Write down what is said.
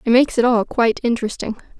It makes it all quite interesting.